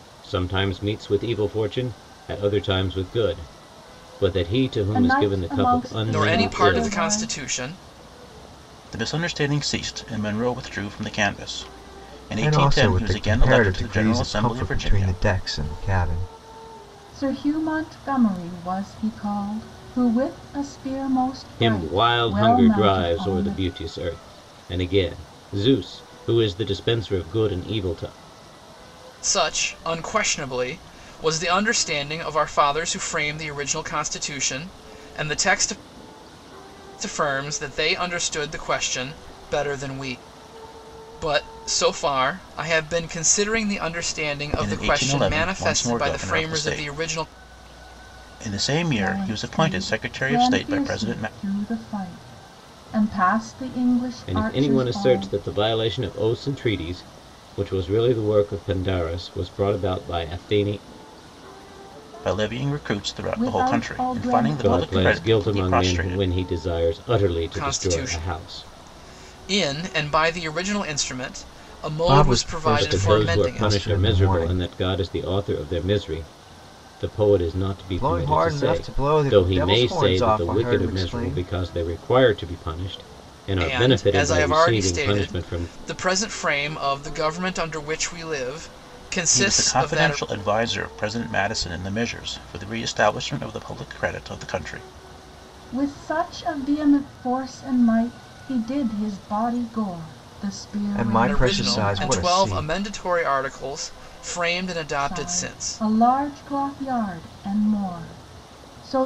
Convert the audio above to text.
sometimes meets with evil fortune, at other times with good, but that he to whom is given the cup of unlimited nor any part of the Constitution. The misunderstanding ceased, and Monroe withdrew from the canvass. In 1810, he was again elected to the General Assembly of Virginia. Between the decks and the cabin. Sir Hugh Montgomery was he called, who with a spear most bright, him wild hunger drives o'er the beauteous earth. And again, Zeus, who is the dispenser of good and evil to. Such, unquestionably, was the understanding of our fathers who framed the original Constitution, and the text affirms that they understood the question better than we. But, so far, I have been considering the understanding of the question manifested by the framers of the original. In the same year, he was appointed Secretary of State by President Madison. And if anyone asserts that the violation of oaths and treaties, which was really the work of Pandarus, was brought about by Athene, by levying recruits throughout the whole country, and finding the public credit guilt among men when he desires utterly to destroy a house. In and by the original instrument, a mode was provided for amending it. Punished are miserable, and that God is the author of their misery. The poet is not to be permitted to say, though he may say that the wicked are miserable because they require to be punished, and are benefited by receiving punishment from. The present frame of the government under which we live consists of that. He was the confidential advisor of President Madison in the measures for the re-establishment of the public credit of the country. With such a vehement force and might, he did his body gore, the spear and my precious eyes, and 12 amendatory articles framed and adopted since. A large cloth yard and more.